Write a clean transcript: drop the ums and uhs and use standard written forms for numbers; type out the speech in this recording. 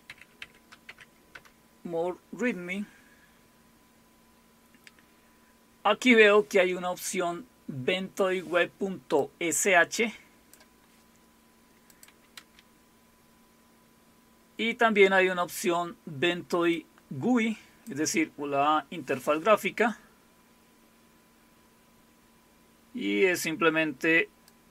more readme. Aquí veo que hay una opción ventoyweb.sh y también hay una opción Ventoy GUI, es decir, la interfaz gráfica, y es simplemente